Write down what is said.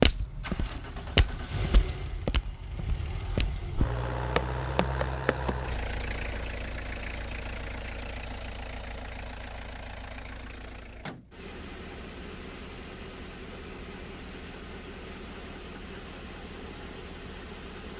(no speech)